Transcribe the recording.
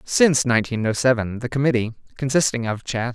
Since 1907, the committee, consisting of Chath,